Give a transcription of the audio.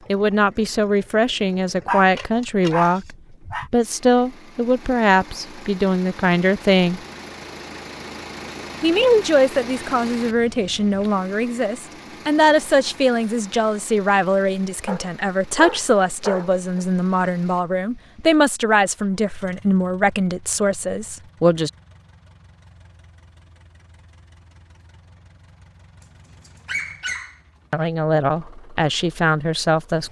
It would not be so refreshing as a quiet country walk, but still, it would perhaps be doing the kinder thing. We may rejoice that these causes of irritation no longer exist, and that if such feelings as jealousy, rivalry, and discontent ever touch celestial bosoms in the modern ballroom, they must arise from different and more recondite sources. We'll just... a little, as she found herself thus